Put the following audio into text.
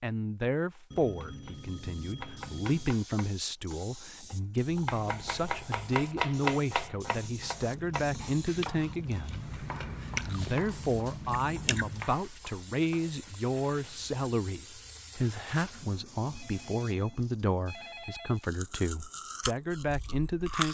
And therefore," he continued, leaping from his stool, and giving Bob such a dig in the waistcoat that he staggered back into the tank again, "and therefore I am about to raise your salary." His hat was off before he opened the door, his comforter too. Staggered back into the tank